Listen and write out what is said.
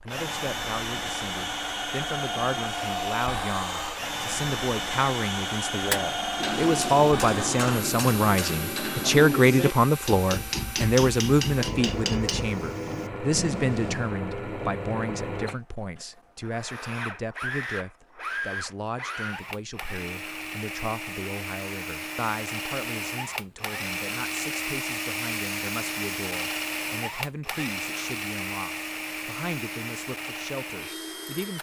Another step Valier descended. Then from the guardroom came a loud yawn, to send the boy cowering against the wall. It was followed by the sound of someone rising. A chair grated upon the floor, and there was a movement of feet within the chamber. This has been determined by borings at different points to ascertain the depth of the drift that was lodged during the glacial period in the trough of the Ohio River. His eyes and partly his instinct told him that not 6 paces behind him there must be a door, and if heaven please it should be unlocked. Behind it they must look for shelter. It even